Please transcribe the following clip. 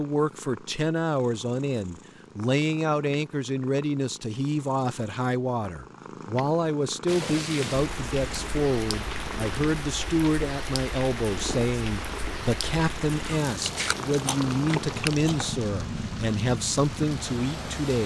work for 10 hours on end, laying out anchors in readiness to heave off at high water. While I was still busy about the decks forward, I heard the steward at my elbow saying, "The captain asks whether you mean to come in, sir, and have something to eat today."